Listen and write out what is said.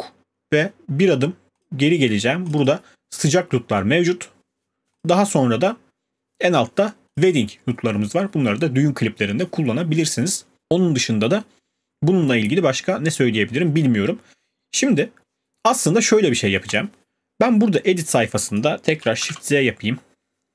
Ve bir adım geri geleceğim. Burada sıcak lootlar mevcut. Daha sonra da en altta wedding lootlarımız var. Bunları da düğün kliplerinde kullanabilirsiniz. Onun dışında da bununla ilgili başka ne söyleyebilirim bilmiyorum. Şimdi aslında şöyle bir şey yapacağım. Ben burada edit sayfasında tekrar Shift Z yapayım.